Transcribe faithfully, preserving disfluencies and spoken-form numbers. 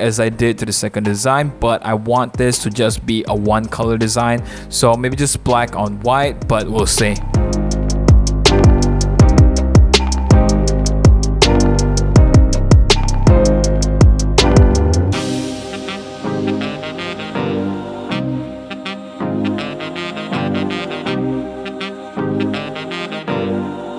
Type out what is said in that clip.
as I did to the second design, but I want this to just be a one color design, so maybe just black on white, but we'll see.